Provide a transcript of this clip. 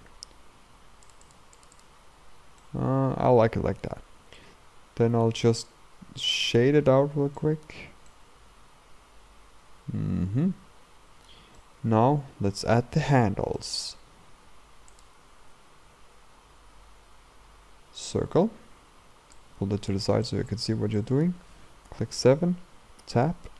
I like it like that. Then I'll just shade it out real quick. Now let's add the handles. Circle. Pull it to the side so you can see what you're doing. Click 7. Tap.